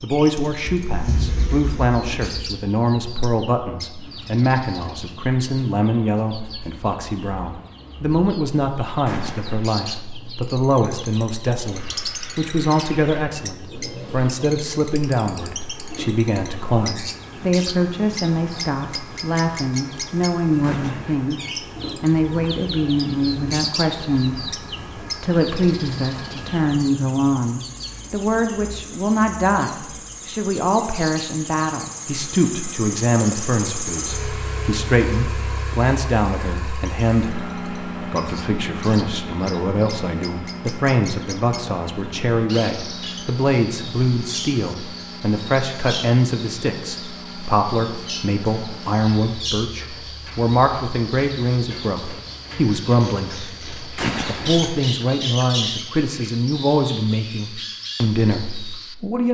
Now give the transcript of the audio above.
The boys wore shoe packs, blue flannel shirts with enormous pearl buttons, and mackinaws of crimson, lemon yellow, and foxy brown. The moment was not the highest of her life, but the lowest and most desolate, which was altogether excellent, for instead of slipping downward, she began to climb. They approach us and they stop, laughing, knowing what we think, and they wait obediently, without question, till it pleases us to turn and go on. The word which will not die, should we all perish in battle. He stooped to examine the furnace flues. He straightened, glanced down at her, and hemmed, "Got to fix your furnace, no matter what else I do." The frames of their bucksaws were cherry red, the blades blued steel, and the fresh-cut ends of the sticks, poplar, maple, ironwood, birch, were marked with engraved rings of growth. He was grumbling. "The whole thing's right in line with the criticism you've always been making." Dinner. "What do you